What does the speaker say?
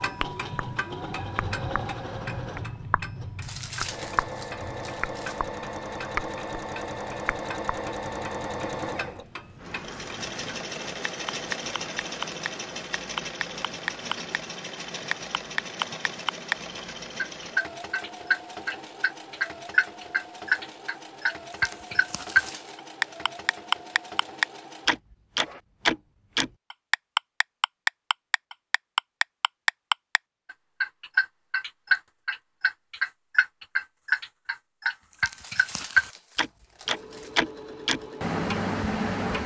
(no speech)